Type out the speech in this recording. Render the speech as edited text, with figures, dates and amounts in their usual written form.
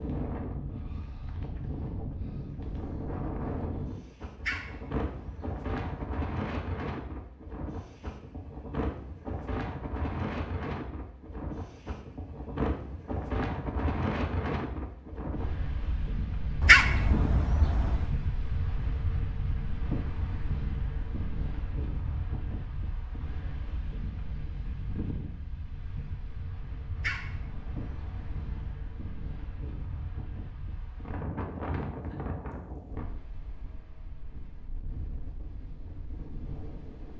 (no speech)